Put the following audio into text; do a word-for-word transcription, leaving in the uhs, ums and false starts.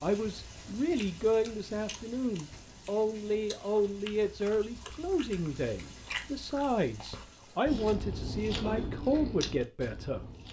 I was really going this afternoon. Only, only it's early closing day. Besides, I wanted to see if my cold would get better.